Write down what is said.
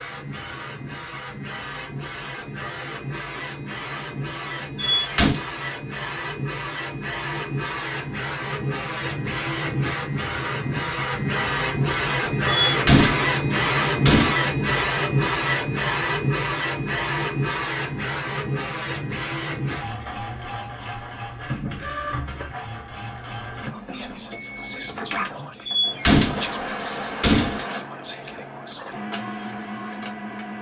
(no speech)